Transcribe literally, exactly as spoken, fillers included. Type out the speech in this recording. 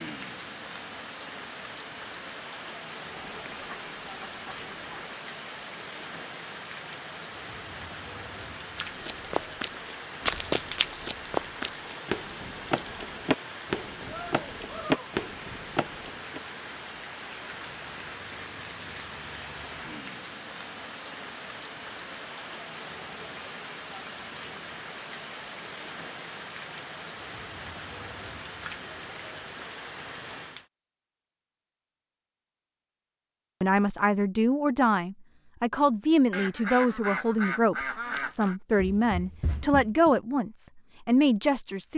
And I must either do or die. I called vehemently to those who were holding the ropes, some thirty men, to let go at once, and made gestures